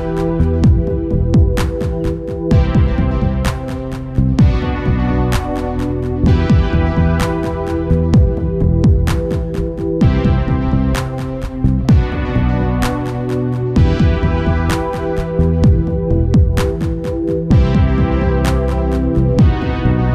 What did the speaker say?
(no speech)